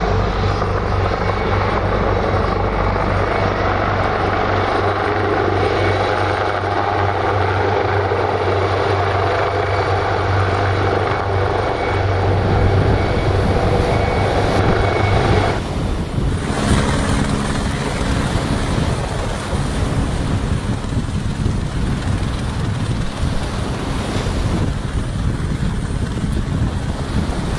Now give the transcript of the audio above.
(no speech)